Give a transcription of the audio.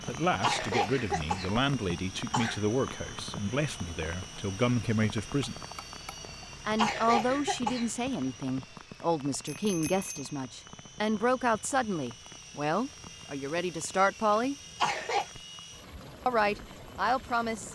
At last, to get rid of me, the landlady took me to the workhouse and left me there till Gunn came out of prison. And although she didn't say anything, old Mr. King guessed as much and broke out suddenly. Well, are you ready to start, Polly? All right, I'll promise